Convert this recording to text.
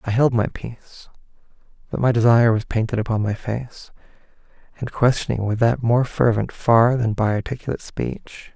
I held my peace, but my desire was painted upon my face, and questioning with that more fervent far than by articulate speech,